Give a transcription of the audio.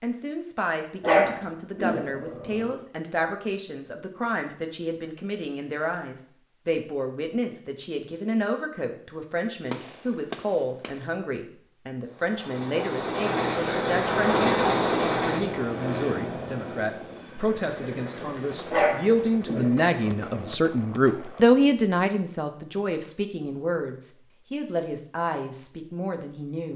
And soon spies began to come to the governor with tales and fabrications of the crimes that she had been committing in their eyes. They bore witness that she had given an overcoat to a Frenchman who was cold and hungry, and the Frenchman later escaped over the Dutch frontier. Mr. Meeker of Missouri, Democrat, protested against Congress yielding to the nagging of a certain group. Though he had denied himself the joy of speaking in words, he had let his eyes speak more than he knew.